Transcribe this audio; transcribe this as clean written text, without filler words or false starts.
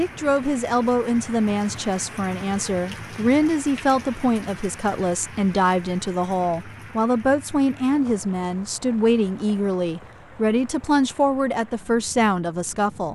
Dick drove his elbow into the man's chest for an answer, grinned as he felt the point of his cutlass, and dived into the hole, while the boatswain and his men stood waiting eagerly, ready to plunge forward at the first sound of a scuffle.